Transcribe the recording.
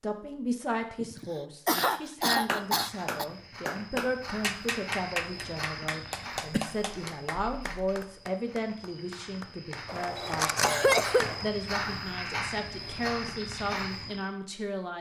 Stopping beside his horse, with his hand on the saddle, the emperor turned to the cavalry general and said in a loud voice, evidently wishing to be heard by all. That is recognized, accepted, carelessly sung in our materialized